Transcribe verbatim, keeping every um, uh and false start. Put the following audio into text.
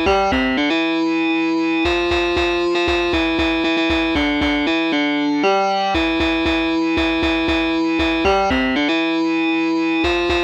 (no speech)